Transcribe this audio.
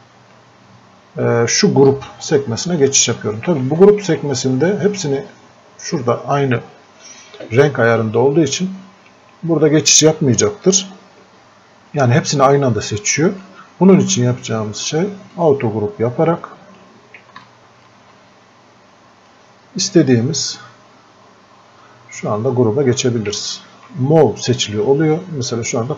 şu grup sekmesine geçiş yapıyorum. Tabii bu grup sekmesinde hepsini şurada aynı renk ayarında olduğu için burada geçiş yapmayacaktır. Yani hepsini aynı anda seçiyor. Bunun için yapacağımız şey auto grup yaparak istediğimiz şu anda gruba geçebiliriz. Mov seçiliyor oluyor. Mesela şu anda